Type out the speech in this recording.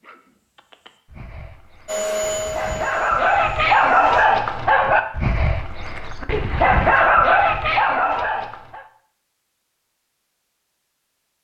(no speech)